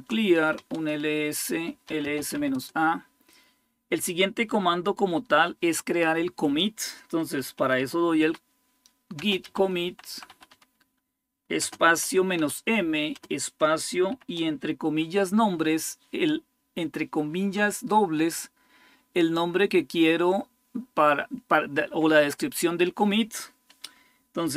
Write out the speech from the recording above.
clear un ls-a. El siguiente comando como tal es crear el commit. Entonces para eso doy el git commit espacio -m espacio y entre comillas nombres, entre comillas dobles, el nombre que quiero o la descripción del commit. Entonces